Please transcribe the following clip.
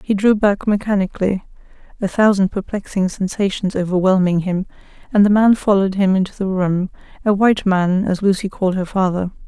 He drew back mechanically, 1,000 perplexing sensations overwhelming him, and the man followed him into the room, a white man, as Lucy called her father.